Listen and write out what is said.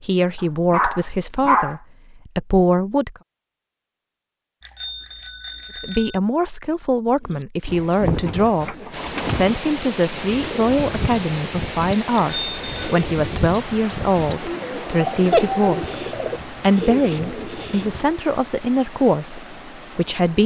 Here he worked with his father, a poor woodcutter. He would be a more skillful workman if he learned to draw. Sent him to the Free Royal Academy of Fine Arts when he was 12 years old to receive his work, and buried in the center of the inner court, which had been